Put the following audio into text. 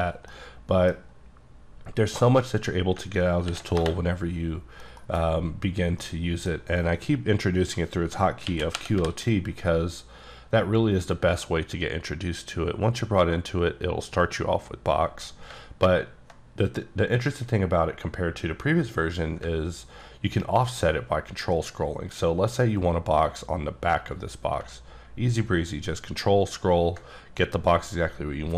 that. But there's so much that you're able to get out of this tool whenever you begin to use it. And I keep introducing it through its hotkey of QOT because that really is the best way to get introduced to it. Once you're brought into it, it'll start you off with Box. But the interesting thing about it compared to the previous version is you can offset it by control scrolling. So let's say you want a box on the back of this box. Easy breezy, just control scroll, get the box exactly what you want.